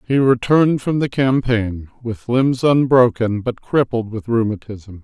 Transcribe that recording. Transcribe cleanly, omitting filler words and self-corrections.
He returned from the campaign with limbs unbroken but crippled with rheumatism.